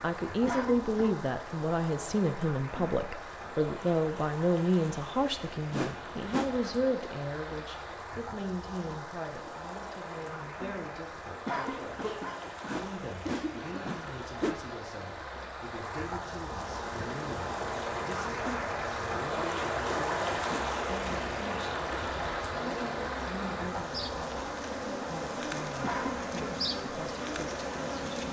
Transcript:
I could easily believe that from what I had seen of him in public, for though by no means a harsh-looking man, he had a reserved air which, if maintained in private, must have made him very difficult to approach. "Come then, you and I to busy yourself with your daily toilets and remember, discipline is the law of the world." "I am finished with the task. It's no good my talking. Come, my lord, come." He thrust a kiss to Esther's cheek.